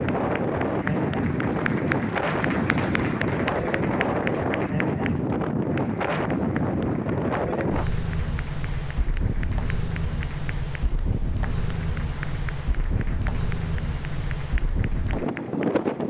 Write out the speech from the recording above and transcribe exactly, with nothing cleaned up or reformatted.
(no speech)